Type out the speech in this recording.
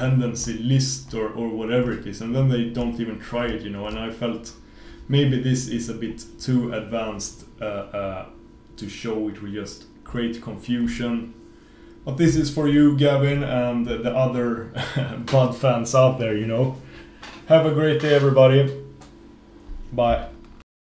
dependency list or whatever it is, and then they don't even try it, you know. And I felt maybe this is a bit too advanced to show. It will just create confusion. But this is for you, Gavin, and the other Bud fans out there, you know. Have a great day, everybody. Bye.